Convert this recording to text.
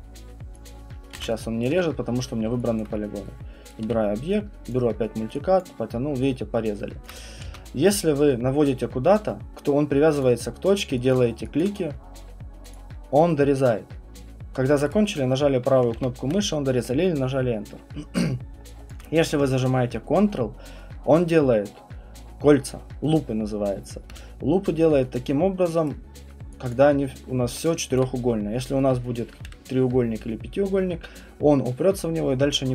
Сейчас он не режет, потому что у меня выбраны полигоны. Выбираю объект, беру опять мультикат, потянул, видите, порезали. Если вы наводите куда-то, он привязывается к точке, делаете клики, он дорезает. Когда закончили, нажали правую кнопку мыши, он дорезали, или нажали Enter. Если вы зажимаете Ctrl, он делает кольца, лупы называется. Лупы делает таким образом, когда у нас все четырехугольно. Если у нас будет треугольник или пятиугольник, он упрется в него и дальше не